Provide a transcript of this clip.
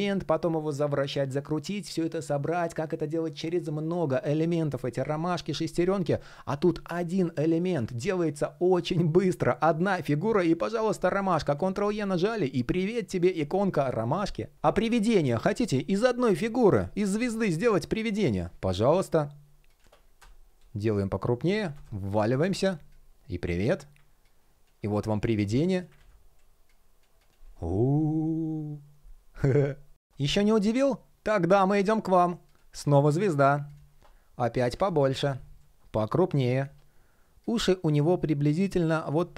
потом его завращать, закрутить, все это собрать, как это делать через много элементов, эти ромашки, шестеренки, а тут один элемент, делается очень быстро, одна фигура и, пожалуйста, ромашка, Ctrl-E нажали и привет тебе иконка ромашки. А привидение хотите из одной фигуры, из звезды сделать привидение? Пожалуйста. Делаем покрупнее, вваливаемся и привет. И вот вам привидение. Еще не удивил? Тогда мы идем к вам. Снова звезда. Опять побольше. Покрупнее. Уши у него приблизительно вот